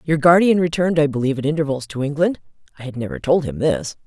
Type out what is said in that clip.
Your guardian returned, I believe, at intervals to England. I had never told him this.